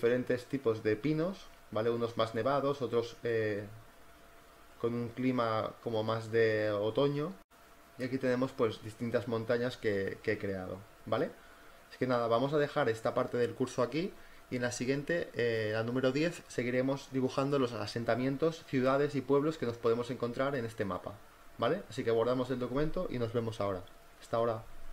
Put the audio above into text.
diferentes tipos de pinos, ¿vale? Unos más nevados, otros con un clima como más de otoño. Y aquí tenemos pues distintas montañas que he creado, ¿vale? Así que nada, vamos a dejar esta parte del curso aquí y en la siguiente, la número 10, seguiremos dibujando los asentamientos, ciudades y pueblos que nos podemos encontrar en este mapa, ¿vale? Así que guardamos el documento y nos vemos ahora. Hasta ahora.